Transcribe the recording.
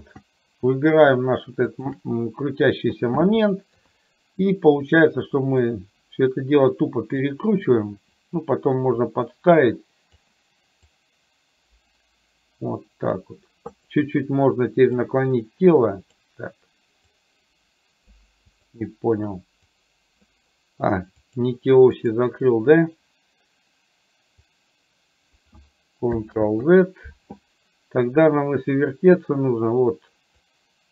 Выбираем наш вот этот крутящийся момент. И получается, что мы все это дело тупо перекручиваем. Ну, потом можно подставить. Вот так вот. Чуть-чуть можно теперь наклонить тело. Так. Не понял. Не те оси закрыл, да? Ctrl-Z. Тогда нам, если вертеться нужно, вот.